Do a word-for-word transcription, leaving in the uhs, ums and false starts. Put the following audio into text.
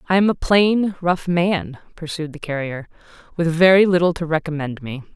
"I am a plain, rough man," pursued the carrier, "with very little to recommend me.